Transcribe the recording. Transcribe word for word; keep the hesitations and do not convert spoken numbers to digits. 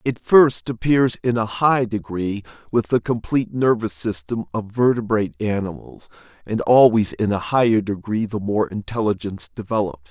It first appears in a high degree with the complete nervous system of vertebrate animals, and always in a higher degree the more intelligence develops.